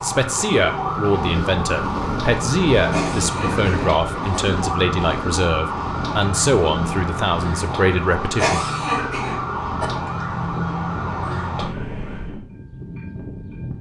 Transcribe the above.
Spezia, roared the inventor. Petzia, lisped the phonograph in tones of ladylike reserve, and so on through the thousands of graded repetition.